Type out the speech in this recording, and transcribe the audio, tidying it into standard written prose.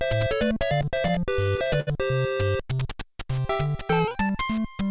(no speech)